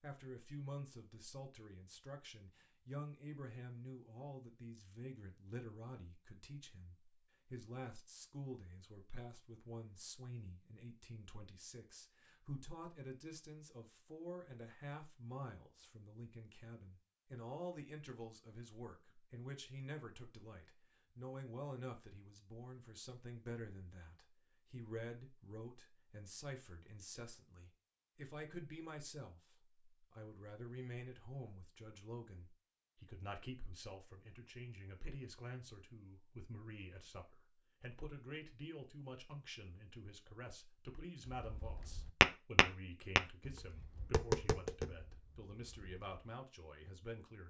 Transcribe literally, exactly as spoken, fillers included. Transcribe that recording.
After a few months of desultory instruction, young Abraham knew all that these vagrant literati could teach him. His last school days were passed with one Swaney in eighteen twenty-six, who taught at a distance of four and a half miles from the Lincoln cabin. In all the intervals of his work, in which he never took delight, knowing well enough that he was born for something better than that, he read, wrote, and ciphered incessantly. "If I could be myself, I would rather remain at home with Judge Logan." He could not keep himself from interchanging a piteous glance or two with Marie at supper, and put a great deal too much unction into his caress to please Madame Voss when Marie came to kiss him before she went to bed. Till the mystery about Mountjoy has been cleared